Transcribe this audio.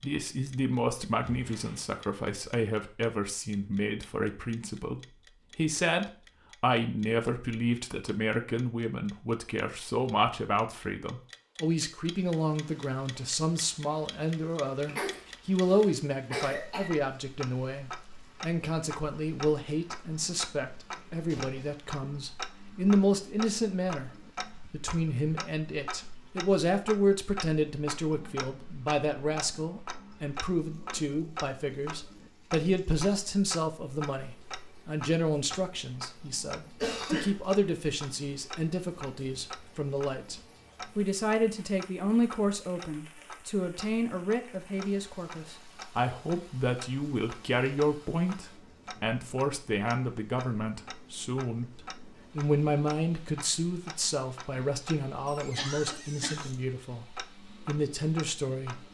This is the most magnificent sacrifice I have ever seen made for a principle. He said, I never believed that American women would care so much about freedom. Always creeping along the ground to some small end or other, he will always magnify every object in the way, and consequently will hate and suspect everybody that comes, in the most innocent manner, between him and it. It was afterwards pretended to Mr. Wickfield by that rascal, and proved too, by figures, that he had possessed himself of the money, on general instructions, he said, to keep other deficiencies and difficulties from the light. We decided to take the only course open, to obtain a writ of habeas corpus. I hope that you will carry your point and force the hand of the government soon. And when my mind could soothe itself by resting on all that was most innocent and beautiful, in the tender story